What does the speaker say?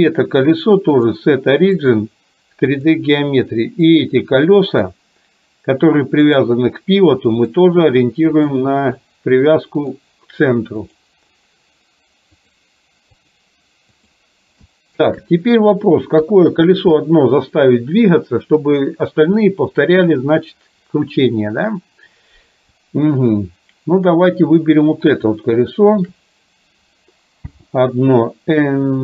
Это колесо тоже Set Origin в 3D геометрии. И эти колеса, которые привязаны к пивоту, мы тоже ориентируем на привязку к центру. Так, теперь вопрос, какое колесо одно заставить двигаться, чтобы остальные повторяли, значит, кручение, да? Угу. Ну, давайте выберем вот это вот колесо. Одно